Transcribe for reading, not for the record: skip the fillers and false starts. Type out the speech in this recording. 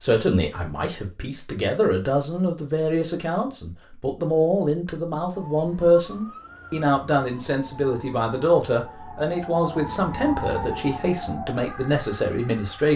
Certainly I might have pieced together a dozen of the various accounts, and put them all into the mouth of one person. Been outdone in sensibility by the daughter, and it was with some temper that she hastened to make the necessary ministration.